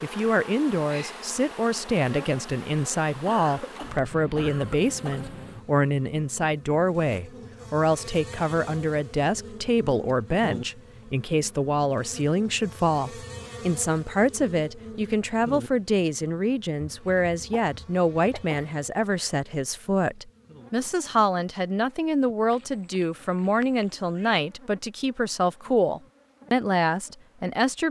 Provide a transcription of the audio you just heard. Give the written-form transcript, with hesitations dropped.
If you are indoors, sit or stand against an inside wall, preferably in the basement, or in an inside doorway, or else take cover under a desk, table, or bench, in case the wall or ceiling should fall. In some parts of it, you can travel for days in regions where as yet no white man has ever set his foot. Mrs. Holland had nothing in the world to do from morning until night but to keep herself cool. At last, an Esther